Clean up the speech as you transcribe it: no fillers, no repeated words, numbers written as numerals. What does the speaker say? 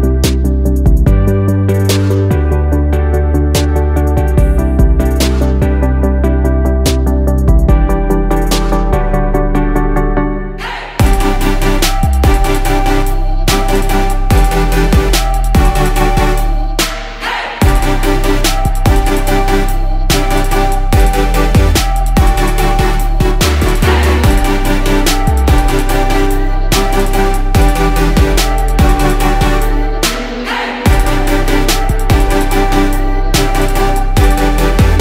(no speech)